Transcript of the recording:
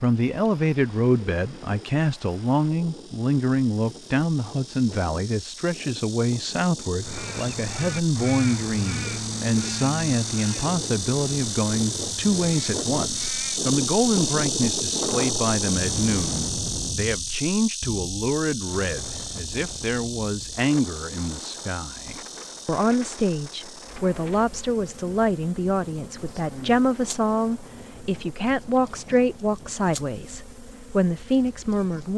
From the elevated roadbed, I cast a longing, lingering look down the Hudson Valley that stretches away southward like a heaven-born dream, and sigh at the impossibility of going two ways at once. From the golden brightness displayed by them at noon, they have changed to a lurid red, as if there was anger in the sky. We're on the stage, where the Lobster was delighting the audience with that gem of a song, "If you can't walk straight, walk sideways," when the Phoenix murmured